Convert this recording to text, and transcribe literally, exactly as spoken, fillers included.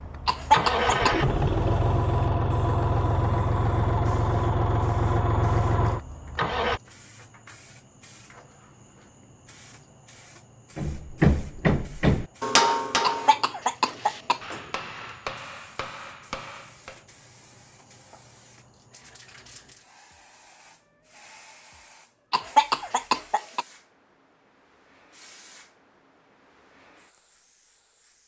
(no speech)